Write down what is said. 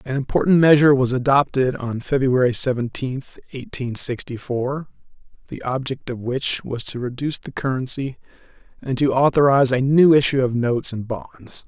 An important measure was adopted on February 17, 1864, the object of which was to reduce the currency and to authorize a new issue of notes and bonds.